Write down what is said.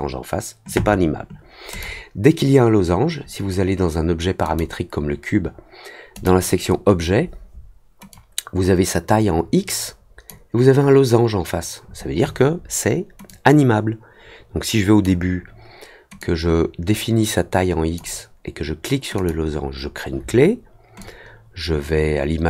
en face, c'est pas animable. Dès qu'il y a un losange, si vous allez dans un objet paramétrique comme le cube, dans la section objet, vous avez sa taille en X, et vous avez un losange en face. Ça veut dire que c'est animable. Donc si je vais au début, que je définis sa taille en X, et que je clique sur le losange, je crée une clé, je vais à l'image